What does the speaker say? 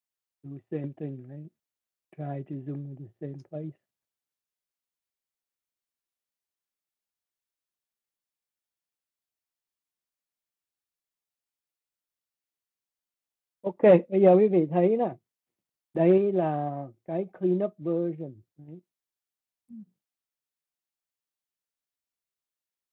do the same thing, right? Try to zoom to the same place. Ok, bây giờ quý vị thấy nè, đây là cái cleanup version. Đấy.